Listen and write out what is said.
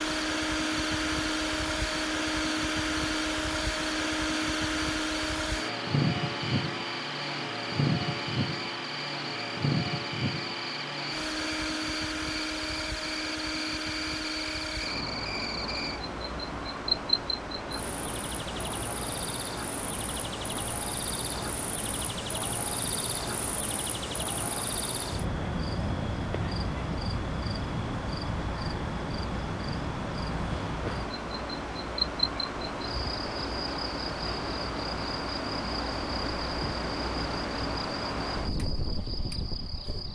(no speech)